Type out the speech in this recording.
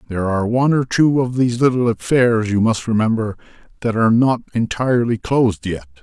There are one or two of these little affairs, you must remember, that are not entirely closed yet.